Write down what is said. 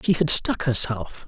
She had stuck herself